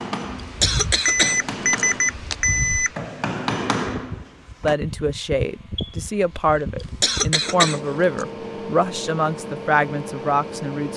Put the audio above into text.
led into a shade, to see a part of it, in the form of a river, rushed amongst the fragments of rocks and roots